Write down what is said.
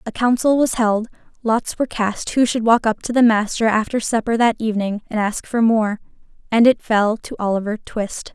A council was held, lots were cast who should walk up to the master after supper that evening and ask for more, and it fell to Oliver Twist.